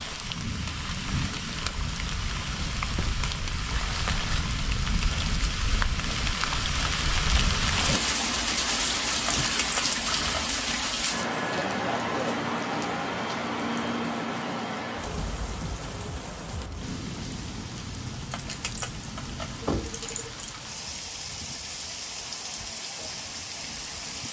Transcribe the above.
(no speech)